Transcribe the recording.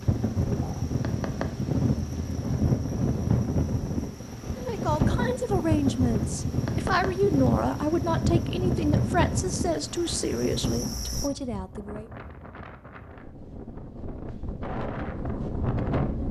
Make all kinds of arrangements. If I were you, Nora, I would not take anything that Francis says too seriously. Pointed out the great...